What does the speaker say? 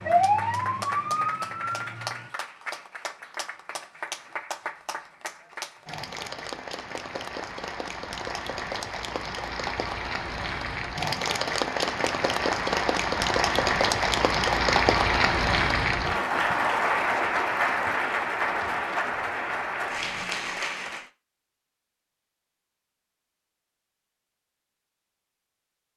(no speech)